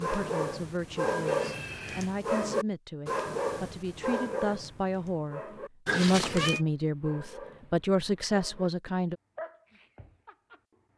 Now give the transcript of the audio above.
holds a virtue is, and I can submit to it, but to be treated thus by a whore. You must forgive me, dear Booth, but your success was a kind of